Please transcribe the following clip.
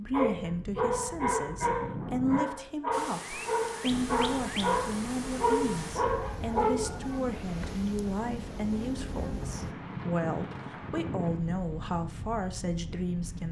bring him to his senses and lift him up and draw him to nobler things and restore him to new life and usefulness. Well, we all know how far such dreams can